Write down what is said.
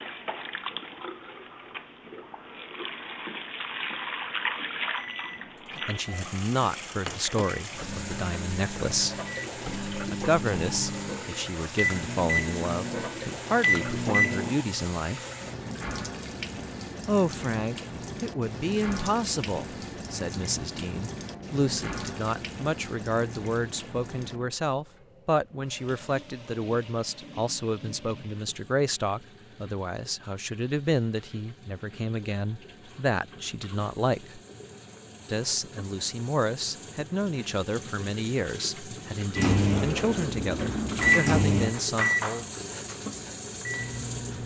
And she had not heard the story of the diamond necklace. A governess, if she were given to falling in love, could hardly perform her duties in life. "Oh, Frank, it would be impossible," said Mrs. Dean. Lucy did not much regard the words spoken to herself, but when she reflected that a word must also have been spoken to Mr. Greystock, otherwise how should it have been that he never came again, that she did not like. This and Lucy Morris had known each other for many years, had indeed been children together, there having been some old